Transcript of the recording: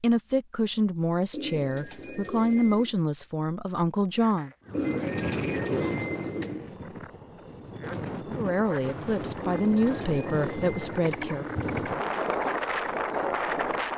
In a thick cushioned Morris chair reclined the motionless form of Uncle John, temporarily eclipsed by the newspaper that was spread carefully.